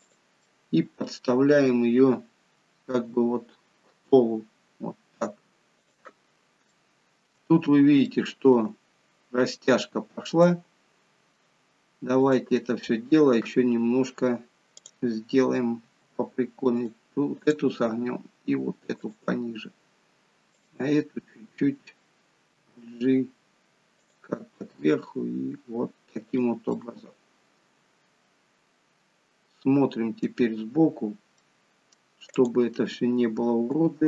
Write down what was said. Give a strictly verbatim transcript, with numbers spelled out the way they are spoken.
И подставляем ее как бы вот к полу. Вот так. Тут вы видите, что растяжка пошла. Давайте это все дело еще немножко сделаем поприкольнее. Вот эту согнем и вот эту пониже. А эту чуть-чуть ближе как-то сверху и вот таким вот образом. Смотрим теперь сбоку, чтобы это все не было уродливо.